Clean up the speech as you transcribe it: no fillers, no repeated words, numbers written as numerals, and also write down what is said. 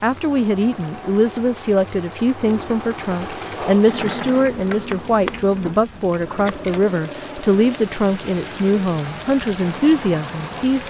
After we had eaten, Elizabeth selected a few things from her trunk, and Mr. Stewart and Mr. White drove the buckboard across the river to leave the trunk in its new home. Hunter's enthusiasm seized